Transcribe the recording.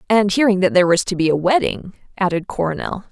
And hearing that there was to be a wedding, added Coronel.